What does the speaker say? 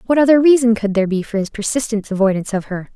What other reason could there be for his persistent avoidance of her?